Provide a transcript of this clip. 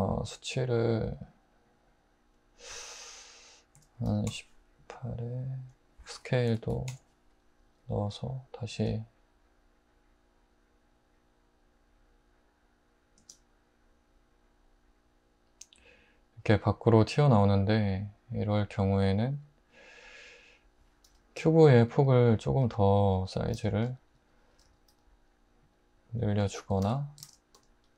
수치를 한 18에 스케일도 넣어서 다시 이렇게 밖으로 튀어나오는데, 이럴 경우에는 큐브의 폭을 조금 더 사이즈를 늘려주거나